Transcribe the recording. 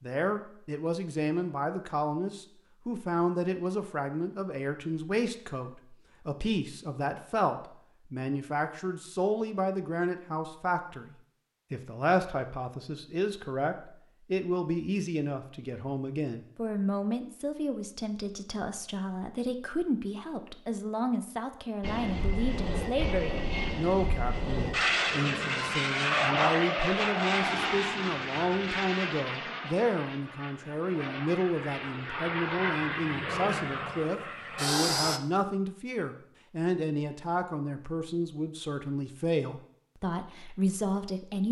There it was examined by the colonists, who found that it was a fragment of Ayrton's waistcoat, a piece of that felt manufactured solely by the Granite House factory. If the last hypothesis is correct, it will be easy enough to get home again. For a moment, Sylvia was tempted to tell Estralla that it couldn't be helped as long as South Carolina believed in slavery. No, Captain, answered the sailor, and I repented of my suspicion a long time ago. There, on the contrary, in the middle of that impregnable and inaccessible cliff, they would have nothing to fear, and any attack on their persons would certainly fail. Thought, resolved if any